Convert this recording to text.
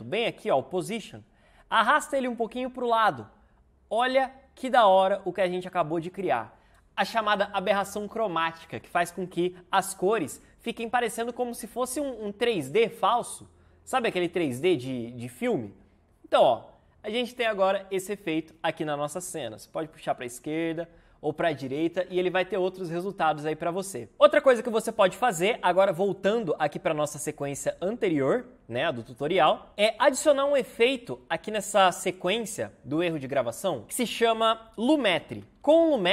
bem aqui, ó, o position, arrasta ele um pouquinho para o lado. Olha que da hora o que a gente acabou de criar. A chamada aberração cromática, que faz com que as cores fiquem parecendo como se fosse um 3D falso. Sabe aquele 3D de filme? Então, ó, a gente tem agora esse efeito aqui na nossa cena. Você pode puxar para a esquerda ou para a direita e ele vai ter outros resultados aí para você. Outra coisa que você pode fazer, agora voltando aqui para nossa sequência anterior, né, a do tutorial, é adicionar um efeito aqui nessa sequência do erro de gravação que se chama Lumetri. Com o Lumetri,